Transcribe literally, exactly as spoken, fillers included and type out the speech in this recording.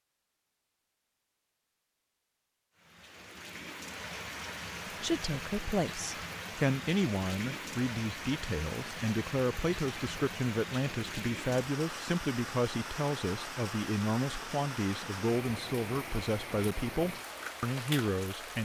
should take her place. Can anyone read these details and declare Plato's description of Atlantis to be fabulous simply because he tells us of the enormous quantities of gold and silver possessed by the people, heroes, and